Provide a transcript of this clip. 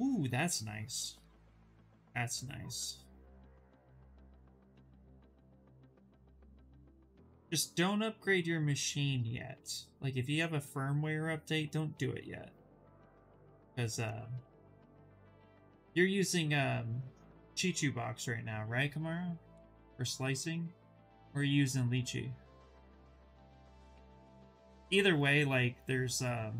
Ooh, that's nice. That's nice. Just don't upgrade your machine yet. Like, if you have a firmware update, don't do it yet. Because, you're using, Chichu Box right now, right, Kamara? For slicing? Or are you using Lychee? Either way, like, there's,